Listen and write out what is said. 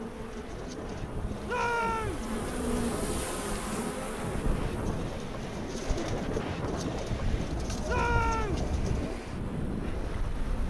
(no speech)